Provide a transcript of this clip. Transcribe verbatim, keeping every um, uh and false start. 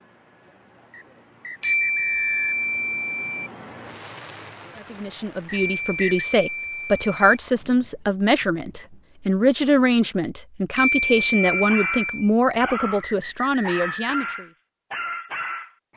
Recognition of beauty for beauty's sake, but to hard systems of measurement and rigid arrangement and computation that one would think more applicable to astronomy or geometry.